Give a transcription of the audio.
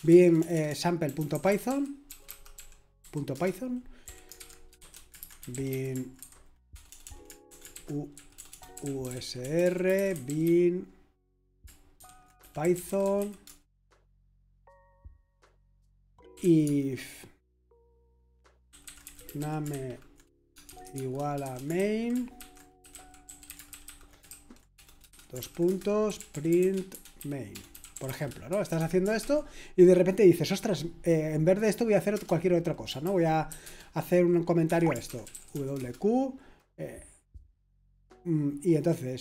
Vim sample.python, vim usr, vim python, if name igual a main, print main, por ejemplo, ¿no? Estás haciendo esto y de repente dices, ostras, en vez de esto voy a hacer cualquier otra cosa, ¿no? Voy a hacer un comentario a esto, wq, y entonces